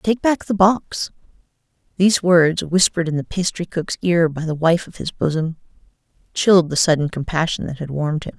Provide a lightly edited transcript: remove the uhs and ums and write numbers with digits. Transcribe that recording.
Take back the box." These words, whispered in the pastry cook's ear by the wife of his bosom, chilled the sudden compassion that had warmed him.